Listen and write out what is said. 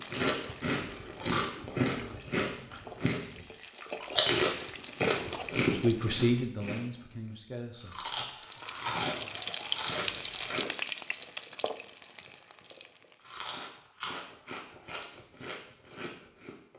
As we proceeded, the lanes became scarcer.